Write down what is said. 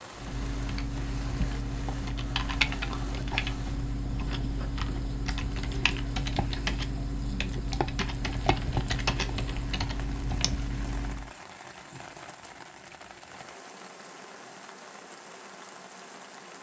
(no speech)